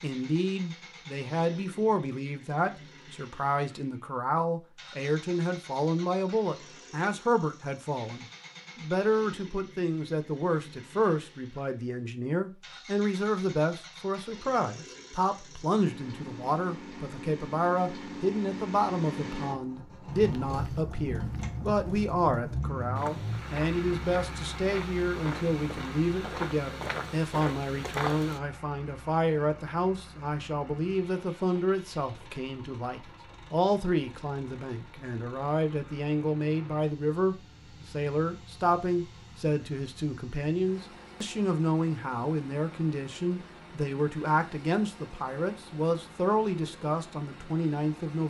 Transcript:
Indeed, they had before believed that, surprised in the corral, Ayrton had fallen by a bullet, as Herbert had fallen. "Better to put things at the worst at first," replied the engineer, "and reserve the best for a surprise." Top plunged into the water, but the capybara, hidden at the bottom of the pond, did not appear. "But we are at the corral, and it is best to stay here until we can leave it together. If on my return I find a fire at the house, I shall believe that the thunder itself came to light it." All three climbed the bank and arrived at the angle made by the river. The sailor, stopping, said to his two companions, the question of knowing how, in their condition, they were to act against the pirates was thoroughly discussed on the 29th of November.